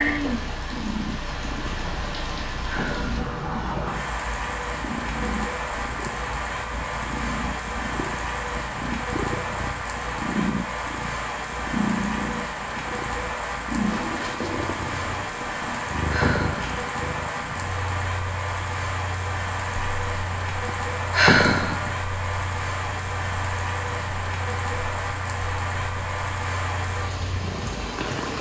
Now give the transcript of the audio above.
(no speech)